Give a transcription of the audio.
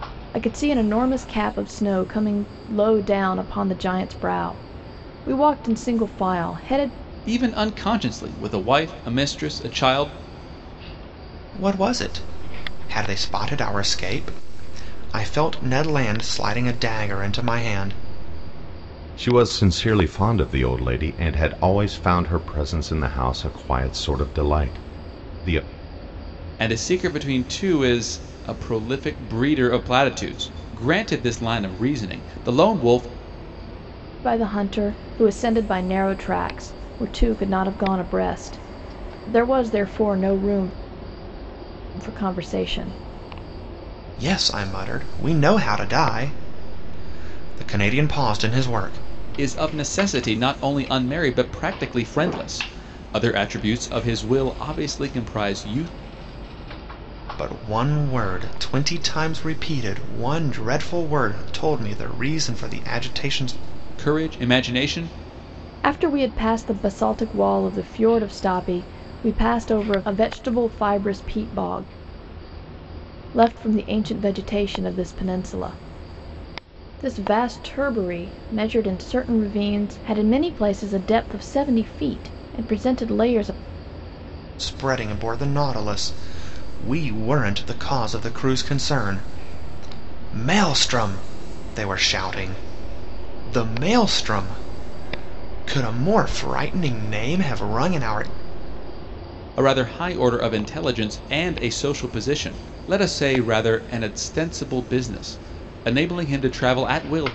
I could see an enormous cap of snow coming low down upon the giant's brow. We walked in single file, headed... Even unconsciously, with a wife, a mistress, a child. What was it? Had they spotted our escape? I felt Ned Land sliding a dagger into my hand. She was sincerely fond of the old lady, and had always found her presence in the house a quiet sort of delight. And a secret between two is a prolific breeder of platitudes. Granted this line of reasoning, the lone wolf... by the hunter, who ascended by narrow tracks, where two could not have gone abreast. There was therefore no room for conversation. Yes, I muttered, we know how to die. The Canadian paused in his work. Is of necessity not only unmarried but practically friendless. Other attributes of his will obviously comprise youth. But one word, 20 times repeated, one dreadful word, told me the reason for the agitations. Courage, imagination. After we had passed the basaltic wall of the fjord of Stapi, we passed over a vegetable fibrous peat bog, left from the ancient vegetation of this peninsula. This vast turbary, measured in certain ravines, had in many places a depth of 70 feet, and presented layers of... spreading aboard the Nautilus. We weren't the cause of the crew's concern. Maelstrom! They were shouting. The Maelstrom! Could a more frightening name have rung in our... A rather high order of intelligence and a social position. Let us say, rather, an ostensible business, enabling him to travel at will.